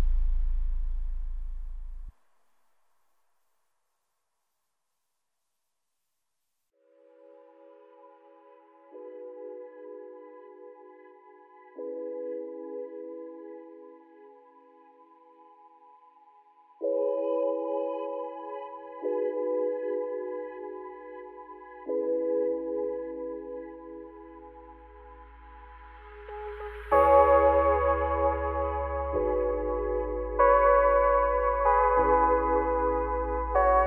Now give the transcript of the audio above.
(no speech)